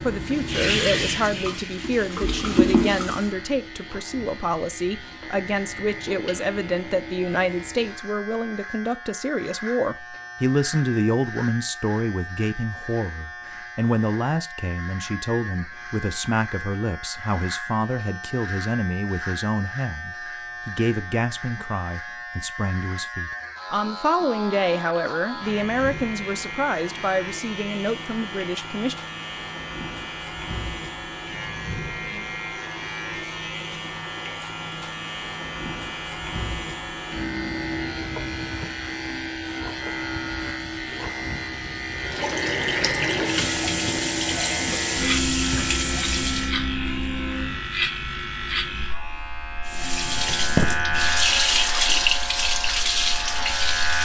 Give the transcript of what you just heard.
For the future, it was hardly to be feared that she would again undertake to pursue a policy against which it was evident that the United States were willing to conduct a serious war. He listened to the old woman's story with gaping horror, and when the last came and she told him, with a smack of her lips, how his father had killed his enemy with his own hand, he gave a gasping cry and sprang to his feet. On the following day, however, the Americans were surprised by receiving a note from the British Commission.